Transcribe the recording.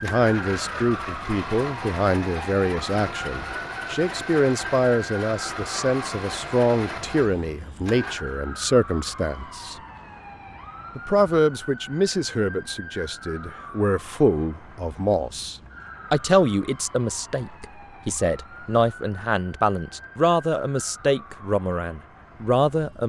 Behind this group of people, behind their various actions, Shakespeare inspires in us the sense of a strong tyranny of nature and circumstance. The proverbs which Mrs. Herbert suggested were full of moss. "I tell you, it's a mistake," he said, knife and hand balanced. "Rather a mistake, Romoran. Rather a